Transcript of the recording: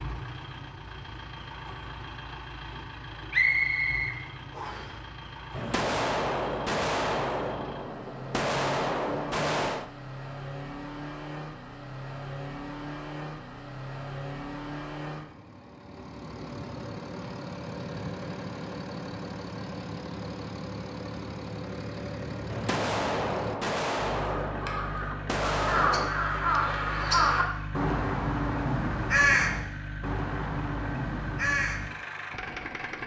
(no speech)